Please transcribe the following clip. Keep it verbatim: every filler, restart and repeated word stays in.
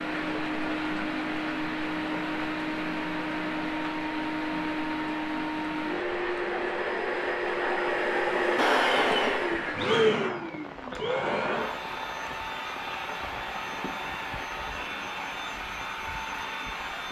(no speech)